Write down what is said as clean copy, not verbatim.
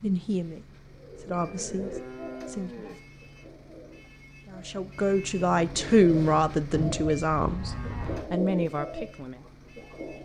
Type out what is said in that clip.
Then hear me, said Arbaces, sinking. Thou shalt go to thy tomb rather than to his arms. And many of our picked women